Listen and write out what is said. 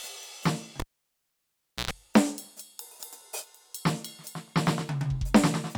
(no speech)